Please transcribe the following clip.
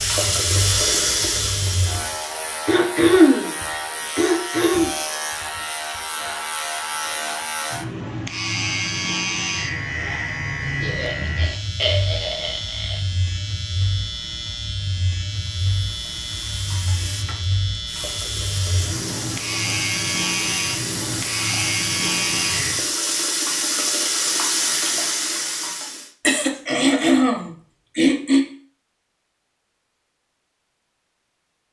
(no speech)